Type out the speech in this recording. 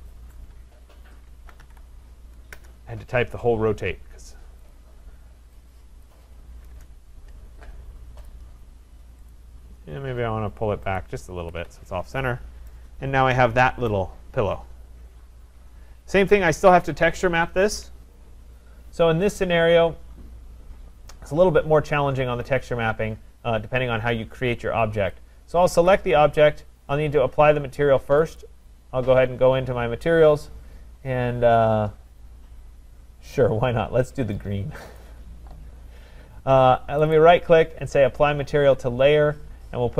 I had to type the whole rotate. And maybe I want to pull it back just a little bit so it's off center. And now I have that little pillow. Same thing, I still have to texture map this. So in this scenario, it's a little bit more challenging on the texture mapping depending on how you create your object. So I'll select the object. I'll need to apply the material first. I'll go ahead and go into my materials. And sure, why not? Let's do the green. Let me right click and say apply material to layer. And we'll put